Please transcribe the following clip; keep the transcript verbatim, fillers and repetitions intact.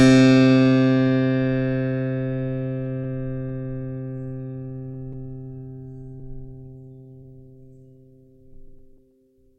(no speech)